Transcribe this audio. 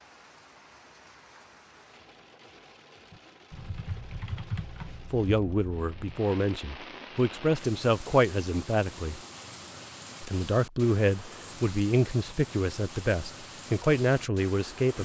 full young widower before mentioned, who expressed himself quite as emphatically. And the dark blue head would be inconspicuous at the best, and quite naturally would escape